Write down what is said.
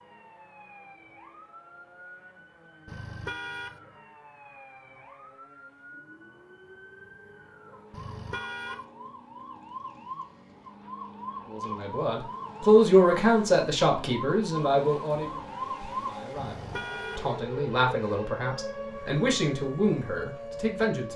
Losing my blood. Close your accounts at the shopkeepers, and I will on it. I arrive, tauntingly, laughing a little perhaps, and wishing to wound her, to take vengeance.